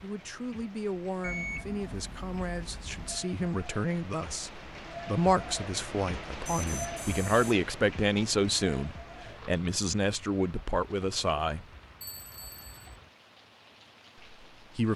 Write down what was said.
It would truly be a worm if any of his comrades should see him returning thus. The marks of his flight upon him. We can hardly expect any so soon, and Mrs. Nestor would depart with a sigh. He